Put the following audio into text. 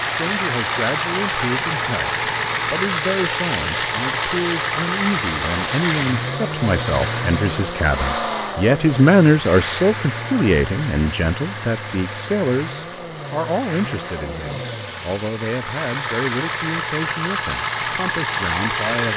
Stranger has gradually improved in health, but is very silent, and appears uneasy when anyone except myself enters his cabin. Yet his manners are so conciliating and gentle that the sailors are all interested in him, although they have had very little communication with him. Compassed round by a